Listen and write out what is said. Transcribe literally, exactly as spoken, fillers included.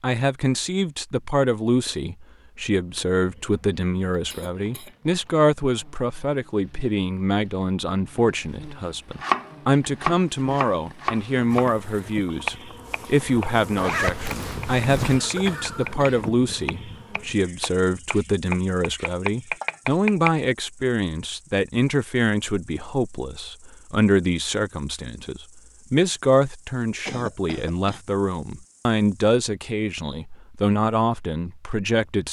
"I have conceived the part of Lucy," she observed with the demurest gravity. Miss Garth was prophetically pitying Magdalen's unfortunate husband. "I'm to come tomorrow and hear more of her views, if you have no objection." "I have conceived the part of Lucy," she observed with the demurest gravity. Knowing by experience that interference would be hopeless under these circumstances, Miss Garth turned sharply and left the room. Mind does occasionally, though not often, project its